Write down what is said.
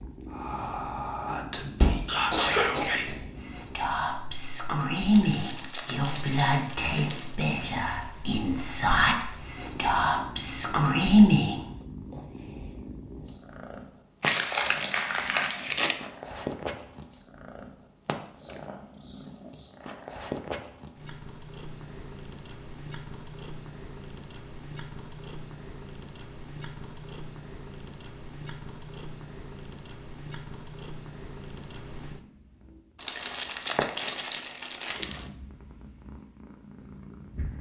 To be. Kate. Stop screaming. Your blood tastes better inside. Stop screaming.